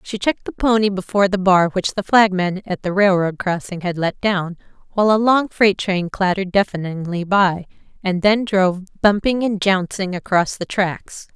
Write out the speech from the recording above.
She checked the pony before the bar which the flagman at the railroad crossing had let down, while a long freight train clattered deafeningly by, and then drove bumping and jouncing across the tracks.